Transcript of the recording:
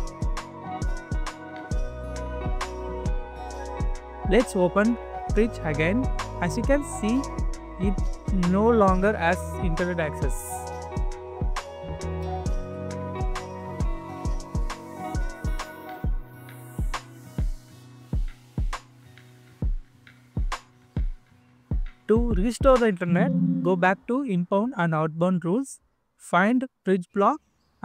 Let's open fridge again. As you can see, it no longer has internet access. To restore the internet, go back to inbound and outbound rules, find fridge block